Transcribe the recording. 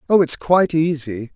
Oh, it's quite easy.